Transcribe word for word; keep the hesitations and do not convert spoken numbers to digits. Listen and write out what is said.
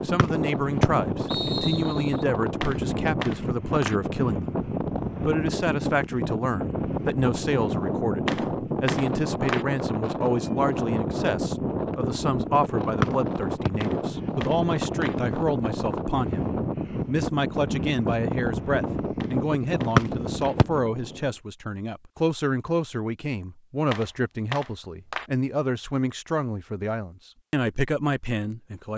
Some of the neighboring tribes continually endeavor to purchase captives for the pleasure of killing them, but it is satisfactory to learn that no sales are recorded, as the anticipated ransom was always largely in excess of the sums offered by the bloodthirsty natives. With all my strength I hurled myself upon him, missed my clutch again by a hair's breadth, and going headlong into the salt furrow his chest was turning up. Closer and closer we came, one of us drifting helplessly, and the other swimming strongly for the islands. And I pick up my pen and collect